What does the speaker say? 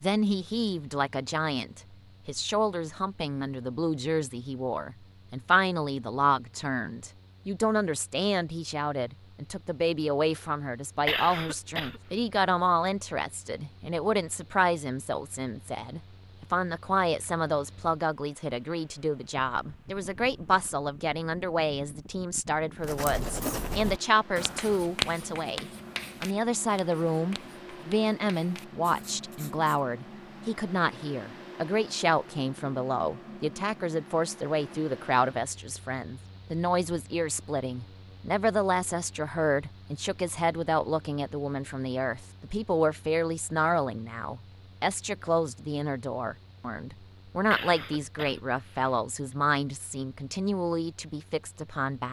Then he heaved like a giant, his shoulders humping under the blue jersey he wore. And finally the log turned. "You don't understand," he shouted, and took the baby away from her despite all her strength. But he got them all interested, and it wouldn't surprise him, so Sim said, if on the quiet some of those plug uglies had agreed to do the job. There was a great bustle of getting underway as the team started for the woods, and the choppers too went away. On the other side of the room, Van Emmon watched and glowered. He could not hear. A great shout came from below. The attackers had forced their way through the crowd of Esther's friends. The noise was ear-splitting. Nevertheless, Esther heard and shook his head without looking at the woman from the earth. The people were fairly snarling now. Esther closed the inner door, warned. "We're not like these great rough fellows whose minds seem continually to be fixed upon battle.